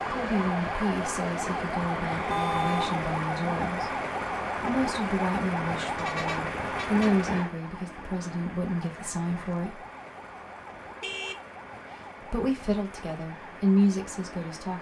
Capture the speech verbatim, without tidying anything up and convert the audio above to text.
Probably when the priest says he could go about all the nations on his orders. Most of the white men wished for war, and Larry was angry because the president wouldn't give the sign for it. But we fiddled together, and music's as good as talking.